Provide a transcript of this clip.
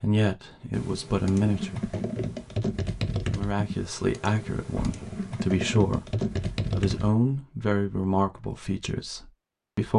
And yet, it was but a miniature, miraculously accurate one, to be sure, of his own very remarkable features. Before